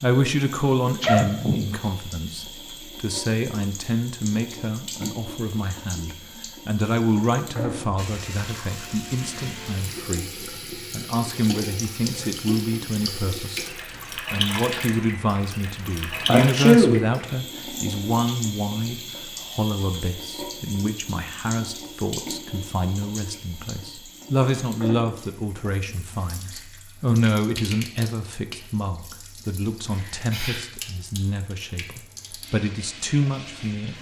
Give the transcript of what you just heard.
I wish you to call on M in confidence, to say I intend to make her an offer of my hand, and that I will write to her father to that effect the instant I am free, and ask him whether he thinks it will be to any purpose, and what he would advise me to do. The universe without her is one wide, hollow abyss, in which my harassed thoughts can find no resting place. Love is not love that alteration finds. Oh no, it is an ever-fixed mark that looks on tempest and is never shaken. But it is too much for me